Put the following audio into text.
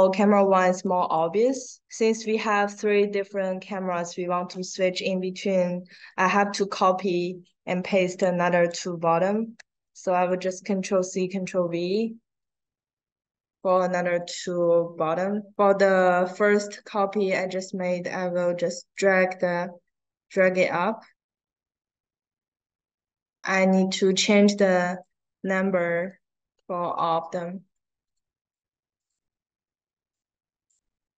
Camera 1 is more obvious. Since we have 3 different cameras we want to switch in between, I have to copy and paste another 2 bottom. So I would just Control-C, Control-V for another 2 bottom. For the first copy I just made, I will just drag it up. I need to change the number for all of them.